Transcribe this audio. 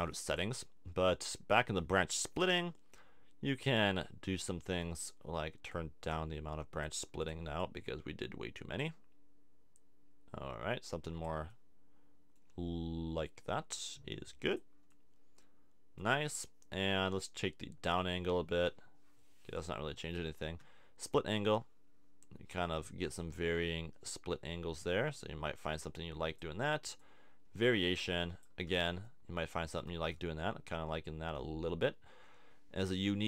out of settings. But back in the branch splitting, you can do some things like turn down the amount of branch splitting now because we did way too many. All right, something more like that is good. Nice. And let's take the down angle a bit. Okay, that's not really change anything. Split angle. You kind of get some varying split angles there, so you might find something you like doing that. Variation, again, you might find something you like doing that. I'm kind of liking that a little bit as a unique